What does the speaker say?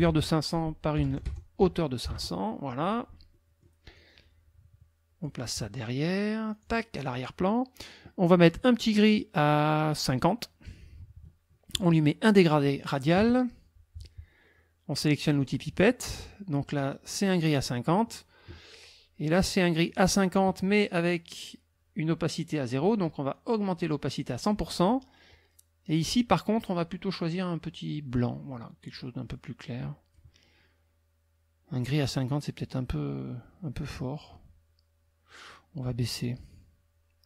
longueur de 500 par une hauteur de 500, voilà. On place ça derrière, tac, à l'arrière-plan. On va mettre un petit gris à 50. On lui met un dégradé radial. On sélectionne l'outil pipette. Donc là, c'est un gris à 50. Et là, c'est un gris à 50, mais avec une opacité à 0. Donc on va augmenter l'opacité à 100%. Et ici, par contre, on va plutôt choisir un petit blanc. Voilà, quelque chose d'un peu plus clair. Un gris à 50, c'est peut-être un peu fort. On va baisser.